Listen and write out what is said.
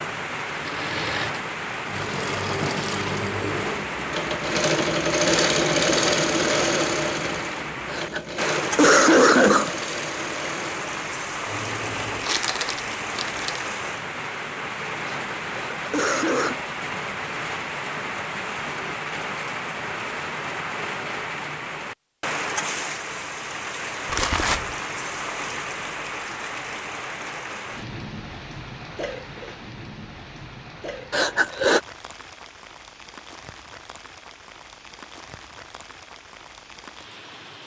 (no speech)